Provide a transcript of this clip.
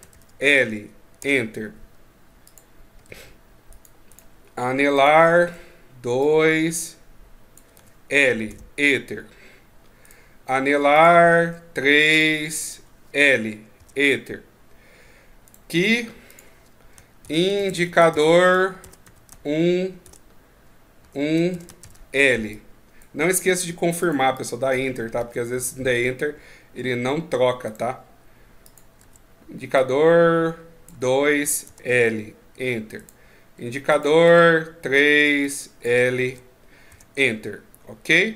L, Enter. Anelar, 2, L, Enter. Anelar, 3, L, Enter. Aqui, indicador 1, L. Não esqueça de confirmar, pessoal, dá Enter, tá? Porque às vezes se não der Enter, ele não troca, tá? Indicador 2, L, Enter. Indicador 3, L, Enter, ok?